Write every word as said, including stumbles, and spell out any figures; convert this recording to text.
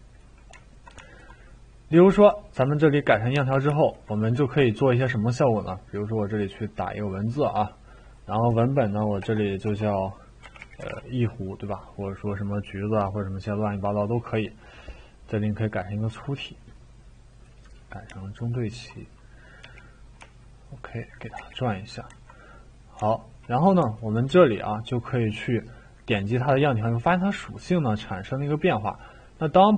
例如说，咱们这里改成样条之后，我们就可以做一些什么效果呢？比如说我这里去打一个文字啊，然后文本呢，我这里就叫呃一壶，对吧？或者说什么橘子啊，或者什么些乱七八糟都可以。这里你可以改成一个粗体，改成中对齐。OK， 给它转一下。好，然后呢，我们这里啊就可以去点击它的样条，你会发现它属性呢产生了一个变化。那当